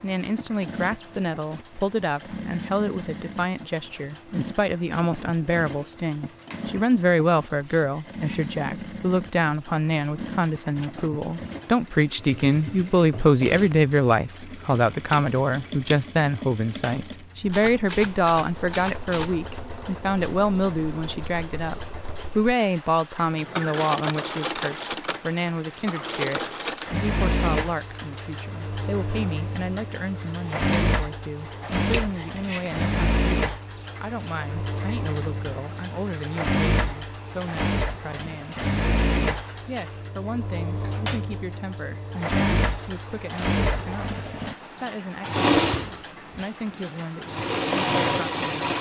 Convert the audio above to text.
Nan instantly grasped the nettle, pulled it up, and held it with a defiant gesture, in spite of the almost unbearable sting. "She runs very well for a girl," answered Jack, who looked down upon Nan with condescending approval. "Don't preach, Deacon. You bully Posy every day of your life," called out the Commodore, who just then hove in sight. "She buried her big doll and forgot it for a week, and found it well mildewed when she dragged it up." "Hooray!" bawled Tommy from the wall on which he was perched, for Nan was a kindred spirit, and he foresaw larks in the future. "They will pay me, and I'd like to earn some money, as other boys do. Clearing is the only way I know how to do it." "I don't mind. I ain't no little girl. I'm older than you, so now," cried Nan. "Yes, for one thing, you can keep your temper, and Jack, who is quick at knowing what's to come. That is an excellent lesson, and I think you have learned it well," he said thoughtfully.